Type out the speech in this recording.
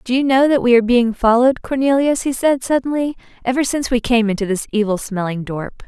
"Do you know that we are being followed, Cornelius?" he said suddenly. "Ever since we came into this evil-smelling dorp.